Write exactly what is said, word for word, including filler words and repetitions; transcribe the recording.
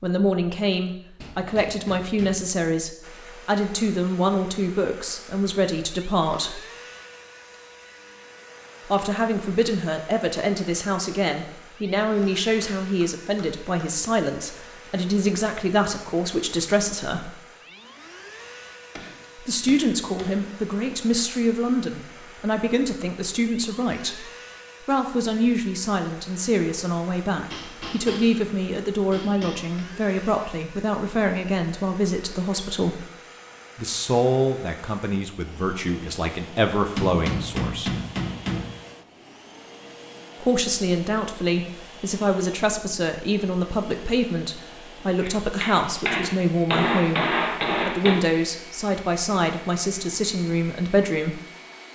When the morning came, I collected my few necessaries, added to them one or two books, and was ready to depart. After having forbidden her ever to enter this house again, he now only shows how he is offended by his silence, and it is exactly that, of course, which distresses her. The students call him the Great Mystery of London, and I begin to think the students are right. Ralph was unusually silent and serious on our way back. He took leave of me at the door of my lodging, very abruptly, without referring again to our visit to the hospital. The soul that accompanies with virtue is like an ever-flowing source. Cautiously and doubtfully, as if I was a trespasser even on the public pavement, I looked up at the house which was no more my home, at the windows, side by side, of my sister's sitting room and bedroom.